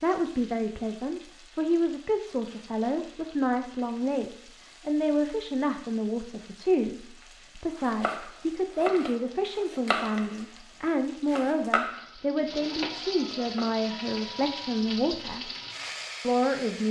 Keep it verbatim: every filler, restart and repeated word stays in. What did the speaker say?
That would be very pleasant, for he was a good sort of fellow, with nice long legs, and there were fish enough in the water for two. Besides, he could then do the fishing for the family, and, moreover, there would then be two to admire her reflection in the water. Flora is